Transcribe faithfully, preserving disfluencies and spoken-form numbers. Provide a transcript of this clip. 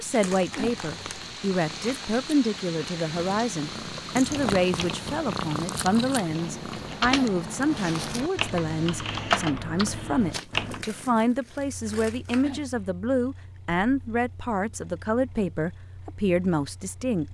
Said white paper, erected perpendicular to the horizon, and to the rays which fell upon it from the lens, I moved sometimes towards the lens, sometimes from it, to find the places where the images of the blue and red parts of the colored paper appeared most distinct.